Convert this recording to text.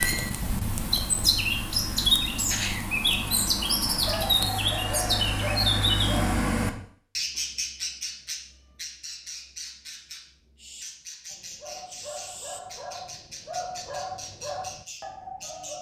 (no speech)